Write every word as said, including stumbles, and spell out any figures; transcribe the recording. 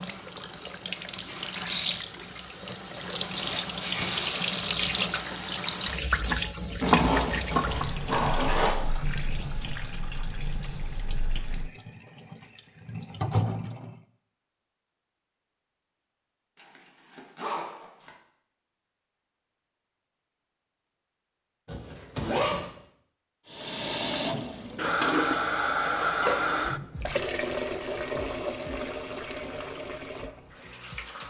(no speech)